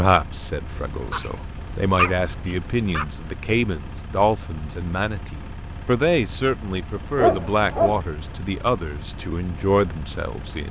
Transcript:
"Perhaps," said Fragoso, "they might ask the opinions of the caimans, dolphins, and manatees, for they certainly prefer the black waters to the others to enjoy themselves in."